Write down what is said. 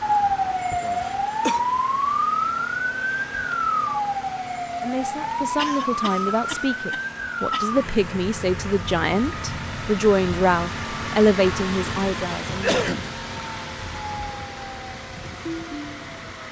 And they sat for some little time without speaking. "What does the pygmy say to the giant?" rejoined Ralph, elevating his eyebrows and nodding.